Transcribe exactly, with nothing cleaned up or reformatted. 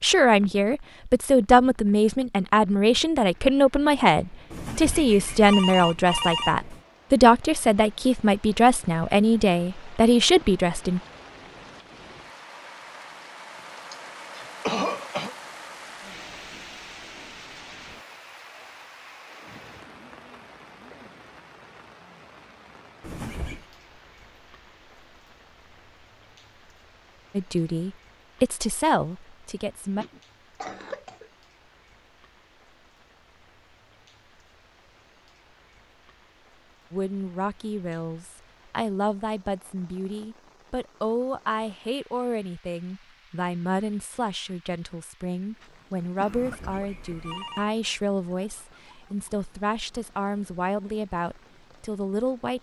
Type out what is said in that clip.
Sure, I'm here, but so dumb with amazement and admiration that I couldn't open my head. To see you standing there all dressed like that. The doctor said that Keith might be dressed now any day, that he should be dressed in. A duty. It's to sell, to get some money. Wooden rocky rills, I love thy buds and beauty, but oh, I hate o'er anything thy mud and slush, O gentle spring, when rubbers are a duty. High shrill voice, and still thrashed his arms wildly about, till the little white